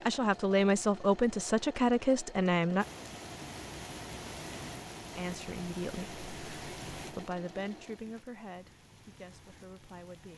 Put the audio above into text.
I shall have to lay myself open to such a catechist, and I am not answer immediately. But by the bent drooping of her head, he guessed what her reply would be.